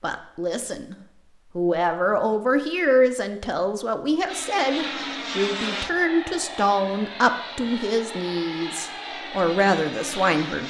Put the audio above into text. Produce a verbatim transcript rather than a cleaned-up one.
But listen, whoever overhears and tells what we have said will be turned to stone up to his knees. Or rather, the swineherd